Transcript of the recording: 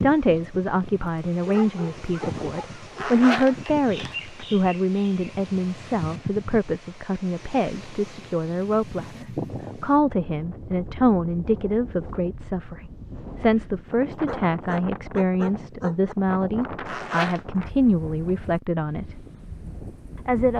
Dantes was occupied in arranging this piece of wood when he heard Fairies, who had remained in Edmund's cell for the purpose of cutting a peg to secure their rope ladder, call to him in a tone indicative of great suffering. Since the first attack I experienced of this malady, I have continually reflected on it, as it